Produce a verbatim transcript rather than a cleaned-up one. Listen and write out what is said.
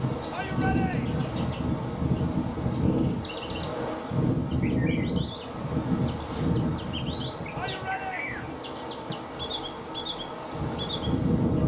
(no speech)